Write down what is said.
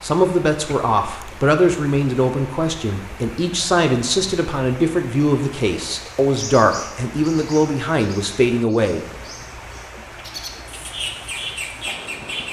Some of the bets were off, but others remained an open question, and each side insisted upon a different view of the case. All was dark, and even the glow behind was fading away.